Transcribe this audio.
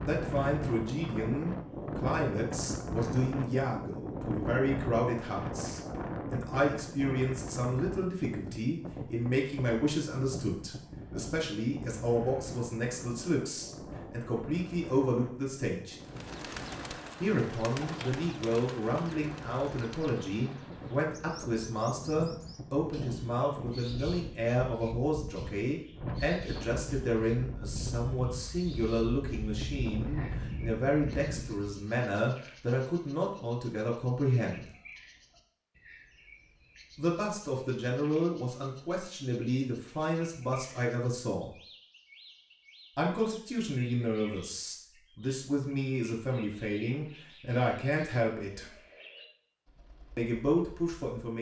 That fine tragedian climax was doing Iago to a very crowded house, and I experienced some little difficulty in making my wishes understood, especially as our box was next to the slips and completely overlooked the stage. Hereupon, the Negro, rumbling out an apology, went up to his master, opened his mouth with a knowing air of a horse jockey, and adjusted therein a somewhat singular-looking machine in a very dexterous manner that I could not altogether comprehend. The bust of the general was unquestionably the finest bust I ever saw. I'm constitutionally nervous. This with me is a family failing, and I can't help it. Make a bold push for information.